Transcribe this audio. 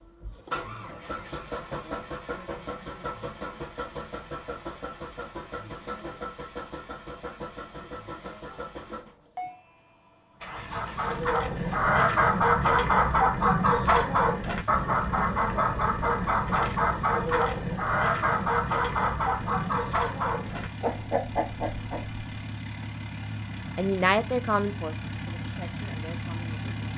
and unite their common forces for the protection of their common liberty.